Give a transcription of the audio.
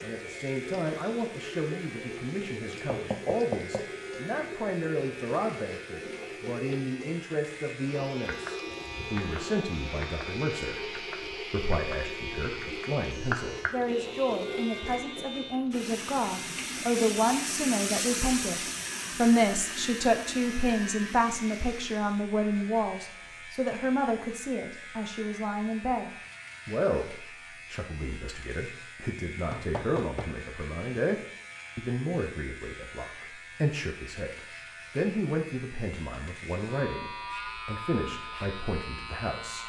And at the same time, I want to show you that the Commission has covered all this, not primarily for our benefit, but in the interest of the owners. We were sent to you by Dr. Mercer, replied Ashton-Kirk, flying pencil. There is joy in the presence of the angels of God over one sinner that repenteth. From this she took 2 pins and fastened the picture on the wooden walls, so that her mother could see it as she was lying in bed. Well, chuckled the investigator, it did not take her long to make up her mind, eh? Even more agreeably than Locke, and shook his head. Then he went through the pantomime of one writing, and finished by pointing to the house.